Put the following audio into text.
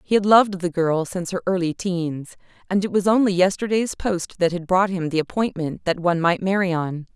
He had loved the girl since her early teens, and it was only yesterday's post that had brought him the appointment that one might marry on.